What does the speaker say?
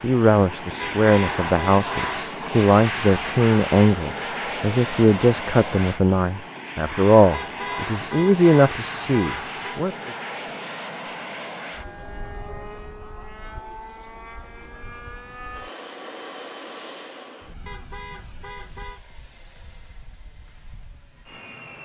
He relished the squareness of the houses. He liked their clean angles, as if he had just cut them with a knife. After all, it is easy enough to see what...